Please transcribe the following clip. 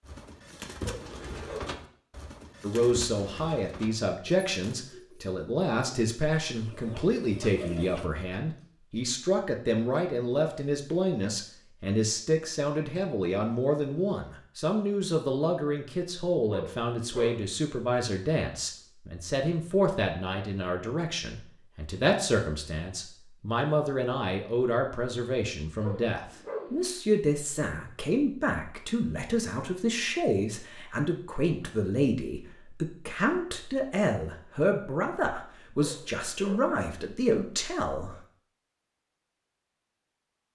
rose so high at these objections, till at last, his passion completely taking the upper hand, he struck at them right and left in his blindness, and his stick sounded heavily on more than one. Some news of the lugger in Kit's Hole had found its way to Supervisor Dance, and set him forth that night in our direction, and to that circumstance my mother and I owed our preservation from death. Monsieur Dessein came back to let us out of the chaise, and acquaint the lady. The Count de L., her brother, was just arrived at the hotel.